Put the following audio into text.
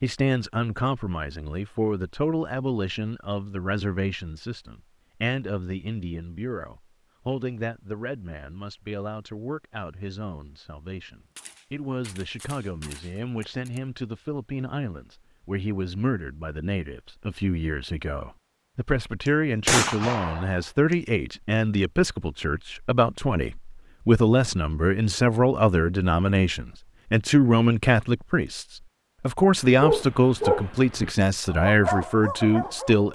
He stands uncompromisingly for the total abolition of the reservation system and of the Indian Bureau, holding that the red man must be allowed to work out his own salvation. It was the Chicago Museum which sent him to the Philippine Islands, where he was murdered by the natives a few years ago. The Presbyterian Church alone has 38 and the Episcopal Church about 20, with a less number in several other denominations, and 2 Roman Catholic priests. Of course, the obstacles to complete success that I have referred to still